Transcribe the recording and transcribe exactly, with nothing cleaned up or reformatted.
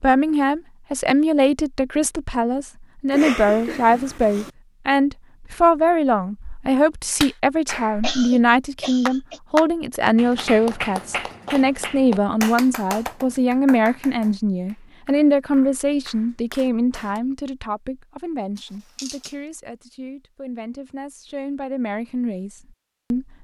Birmingham has emulated the Crystal Palace and Edinburgh rivals both, and before very long I hope to see every town in the United Kingdom holding its annual show of cats. My next neighbor on one side was a young American engineer, and in their conversation they came in time to the topic of invention and the curious attitude for inventiveness shown by the American race.